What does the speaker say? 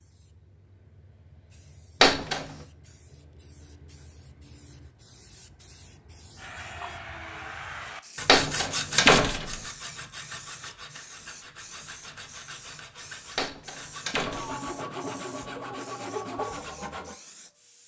(no speech)